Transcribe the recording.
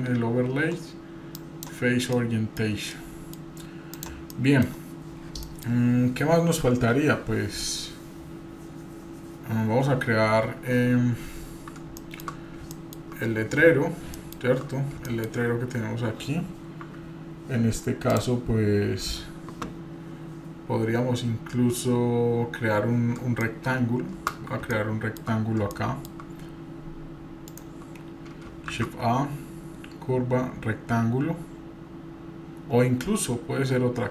el overlay, face orientation. Bien, ¿qué más nos faltaría? Pues vamos a crear el letrero, ¿cierto? El letrero que tenemos aquí. En este caso, pues podríamos incluso crear un rectángulo. Voy a crear un rectángulo acá. Shift A, curva, rectángulo. O incluso puede ser otra